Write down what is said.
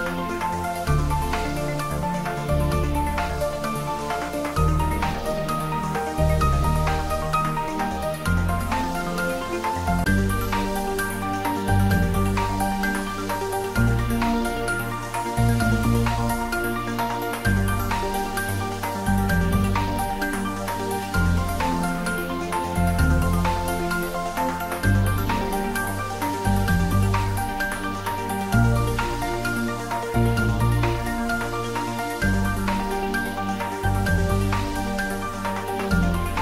(no speech)